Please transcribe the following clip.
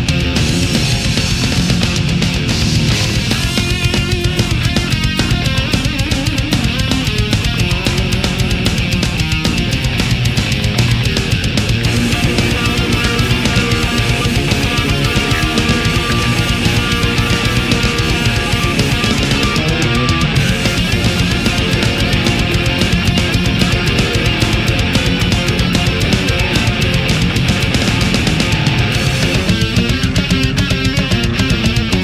(no speech)